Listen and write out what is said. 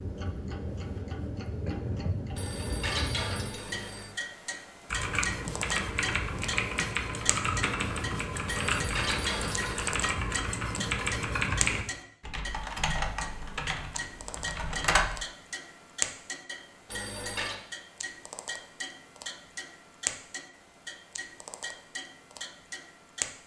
(no speech)